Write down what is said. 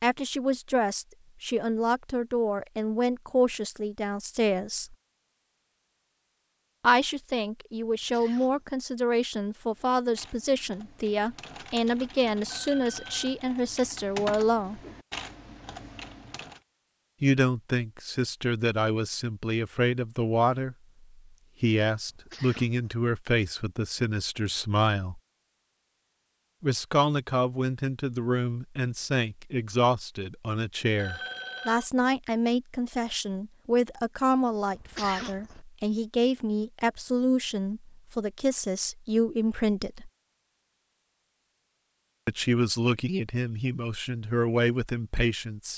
After she was dressed, she unlocked her door and went cautiously downstairs. "I should think you would show more consideration for father's position, Thea," Anna began as soon as she and her sister were alone. "You don't think, sister, that I was simply afraid of the water?" he asked, looking into her face with a sinister smile. Raskolnikov went into the room and sank exhausted on a chair. "Last night I made confession with a Carmelite father, and he gave me absolution for the kisses you imprinted." But she was looking at him. He motioned her away with impatience.